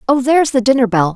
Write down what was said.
Oh, there's the dinner bell.